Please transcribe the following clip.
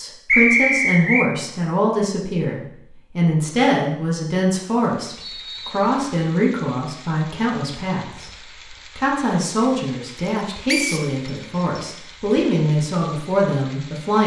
Princess and horse had all disappeared, and instead was a dense forest, crossed and recrossed by countless paths. Kotzai's soldiers dashed hastily into the forest, believing they saw before them the flying